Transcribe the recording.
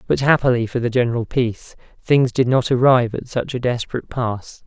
But happily for the general peace, things did not arrive at such a desperate pass.